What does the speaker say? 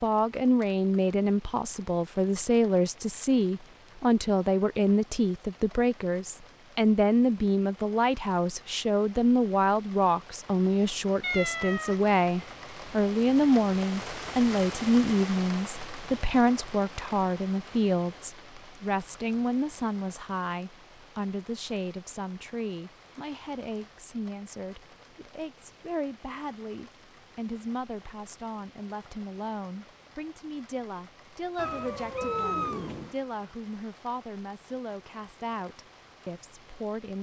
fog and rain made it impossible for the sailors to see until they were in the teeth of the breakers, and then the beam of the lighthouse showed them the wild rocks only a short distance away. Early in the morning and late in the evenings the parents worked hard in the fields, resting when the sun was high under the shade of some tree. "My head aches," he answered. "It aches very badly." And his mother passed on and left him alone. "Bring to me Dilla the rejected one, Dilla whom her father Masillo cast out." Gifts poured in